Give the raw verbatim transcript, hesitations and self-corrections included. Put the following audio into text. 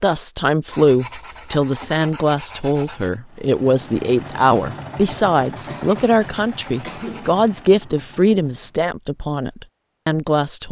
Thus time flew, till the sandglass told her it was the eighth hour. Besides, look at our country. God's gift of freedom is stamped upon it. Sandglass told